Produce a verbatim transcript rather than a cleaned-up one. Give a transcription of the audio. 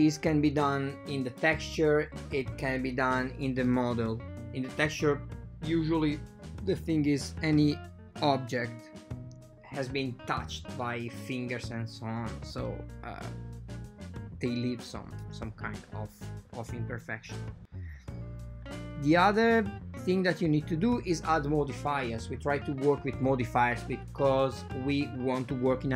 This can be done in the texture, it can be done in the model. In the texture, usually the thing is any object has been touched by fingers and so on, so uh, they leave some some kind of, of imperfection. The other thing that you need to do is add modifiers. We try to work with modifiers because we want to work in